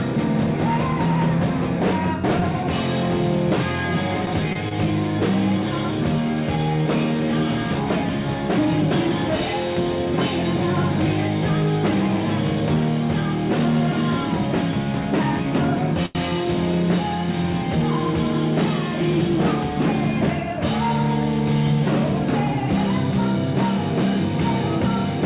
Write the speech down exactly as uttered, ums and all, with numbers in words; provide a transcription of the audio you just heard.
(no speech)